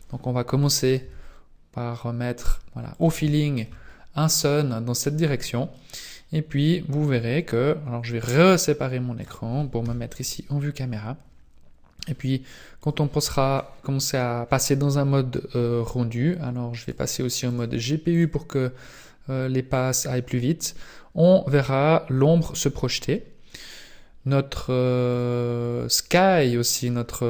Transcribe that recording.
Donc on va commencer par remettre au feeling un sun dans cette direction. Et puis vous verrez que, alors je vais reséparer mon écran pour me mettre ici en vue caméra. Et puis quand on pensera commencer à passer dans un mode rendu, alors je vais passer aussi en mode GPU pour que les passes aillent plus vite, on verra l'ombre se projeter. Notre sky aussi, notre